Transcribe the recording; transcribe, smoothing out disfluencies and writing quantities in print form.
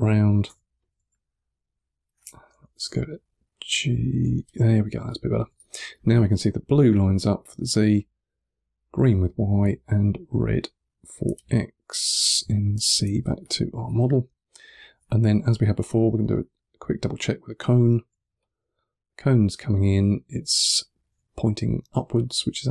round. Let's go to G. There we go, that's a bit better. Now we can see the blue lines up for the Z, green with Y, and red for X in C. Back to our model. And then, as we had before, we're going to do a quick double check with a cone. Cone's coming in, it's pointing upwards, which is